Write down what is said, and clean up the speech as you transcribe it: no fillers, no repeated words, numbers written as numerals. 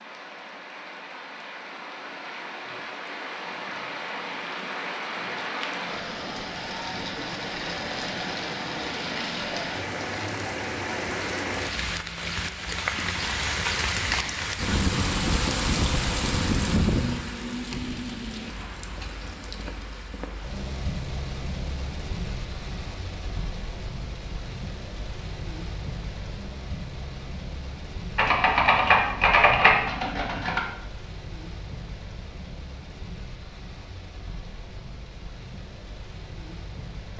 (no speech)